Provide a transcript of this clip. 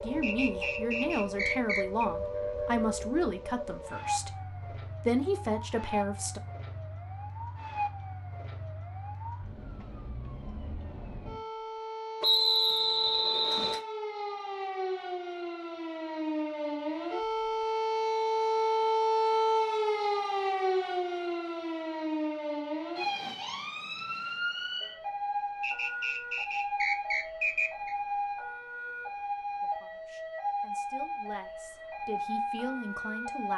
Dear me, your nails are terribly long. I must really cut them first. Then he fetched a pair of and still less did he feel inclined to laugh.